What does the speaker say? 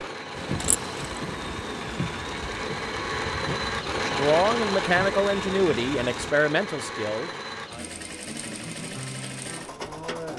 Strong mechanical ingenuity and experimental skill.